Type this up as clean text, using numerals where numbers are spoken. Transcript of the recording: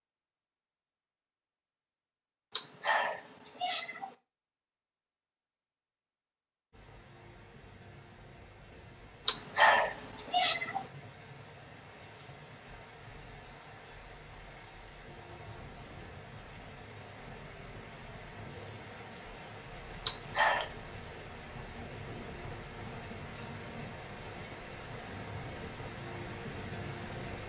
(no speech)